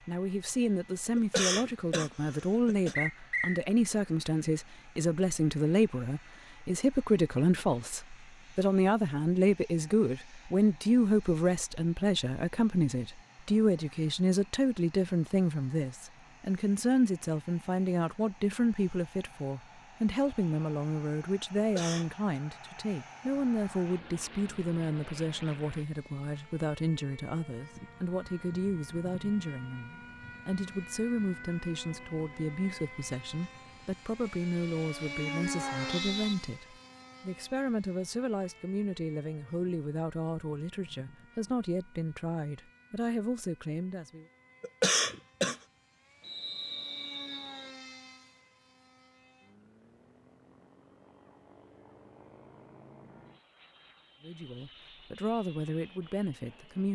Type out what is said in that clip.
Now we have seen that the semi-theological dogma that all labour, under any circumstances, is a blessing to the labourer, is hypocritical and false. That on the other hand, labour is good when due hope of rest and pleasure accompanies it. Due education is a totally different thing from this, and concerns itself in finding out what different people are fit for, and helping them along the road which they are inclined to take. No one therefore would dispute with a man the possession of what he had acquired without injury to others, and what he could use without injuring them. And it would so remove temptations toward the abuse of possession that probably no laws would be necessary to prevent it. The experiment of a civilized community living wholly without art or literature has not yet been tried, but I have also claimed, as we... but rather whether it would benefit the community.